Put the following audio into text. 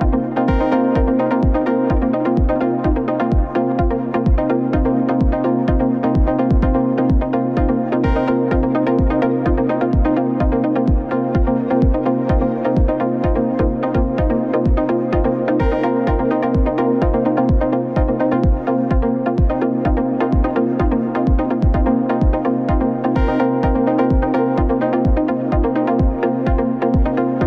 (no speech)